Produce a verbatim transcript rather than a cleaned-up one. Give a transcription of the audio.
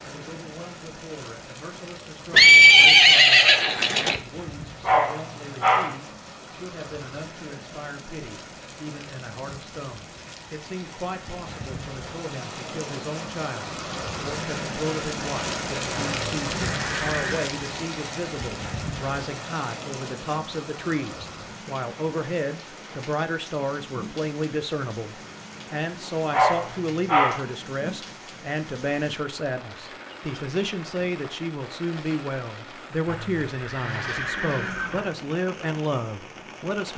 Should have been enough to inspire pity, even in a heart of stone. It seemed quite possible for the Kohen to kill his own child, or that the blood of his wife would be far away. The sea was visible, rising high over the tops of the trees, while overhead the brighter stars were plainly discernible. And so I sought to alleviate her distress and to banish her sadness. The physicians say that she will soon be well. There were tears in his eyes as he spoke. Let us live and love. Let us